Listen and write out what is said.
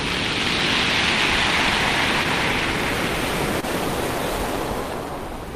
(no speech)